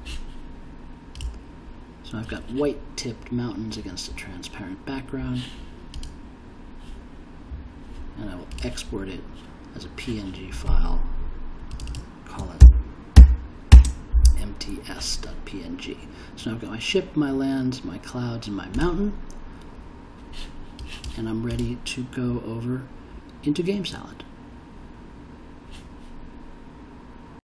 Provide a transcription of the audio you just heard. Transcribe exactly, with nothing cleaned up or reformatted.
So I've got white-tipped mountains against a transparent background, and I will export it as a P N G file, call it M T S dot P N G. So now I've got my ship, my land, my clouds, and my mountain, and I'm ready to go over into GameSalad.